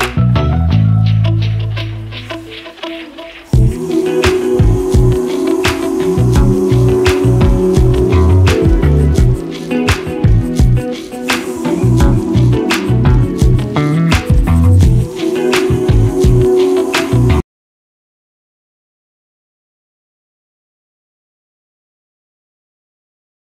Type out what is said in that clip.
(no speech)